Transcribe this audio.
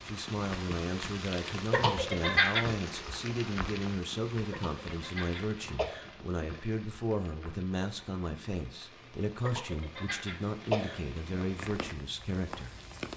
She smiled when I answered that I could not understand how I had succeeded in giving her so great a confidence in my virtue when I appeared before her with a mask on my face, in a costume which did not indicate a very virtuous character.